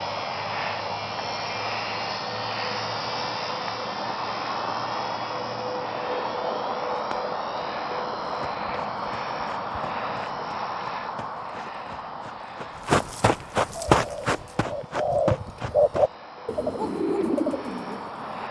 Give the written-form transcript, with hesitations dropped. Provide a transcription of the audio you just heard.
(no speech)